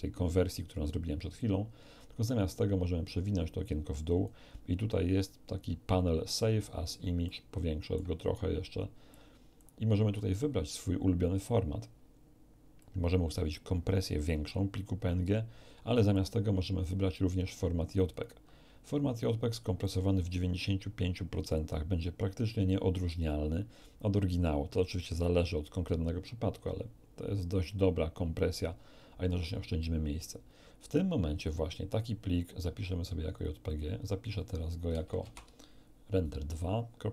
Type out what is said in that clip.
tej konwersji, którą zrobiłem przed chwilą, tylko zamiast tego możemy przewinąć to okienko w dół i tutaj jest taki panel Save as Image, powiększę go trochę jeszcze i możemy tutaj wybrać swój ulubiony format. Możemy ustawić kompresję większą pliku PNG, ale zamiast tego możemy wybrać również format JPEG. Format JPEG skompresowany w 95% będzie praktycznie nieodróżnialny od oryginału. To oczywiście zależy od konkretnego przypadku, ale to jest dość dobra kompresja, a jednocześnie oszczędzimy miejsce. W tym momencie właśnie taki plik zapiszemy sobie jako JPG. Zapiszę teraz go jako render2.